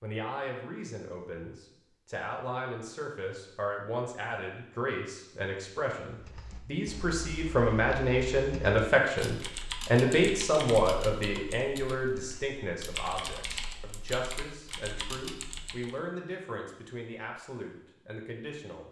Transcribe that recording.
When the eye of reason opens, to outline and surface are at once added grace and expression. These proceed from imagination and affection, and abate somewhat of the angular distinctness of objects. Of justice and truth, we learn the difference between the absolute and the conditional.